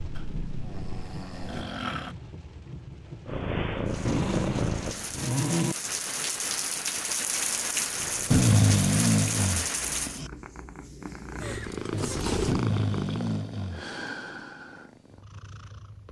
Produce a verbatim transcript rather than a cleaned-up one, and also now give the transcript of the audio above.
(no speech)